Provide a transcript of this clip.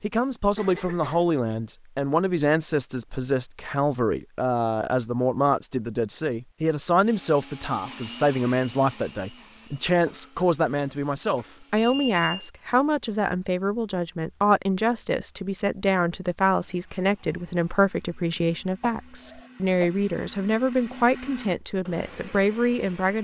He comes possibly from the Holy Land, and one of his ancestors possessed Calvary, as the Mortmarts did the Dead Sea. He had assigned himself the task of saving a man's life that day, and chance caused that man to be myself. I only ask, how much of that unfavorable judgment ought in justice to be set down to the fallacies connected with an imperfect appreciation of facts? Ordinary readers have never been quite content to admit that bravery and braggadocio